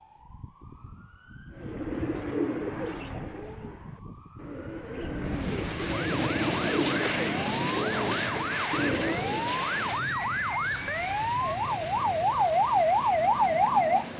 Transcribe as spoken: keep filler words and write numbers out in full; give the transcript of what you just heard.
(no speech)